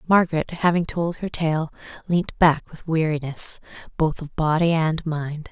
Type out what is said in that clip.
Margaret, having told her tale, leant back with weariness, both of body and mind.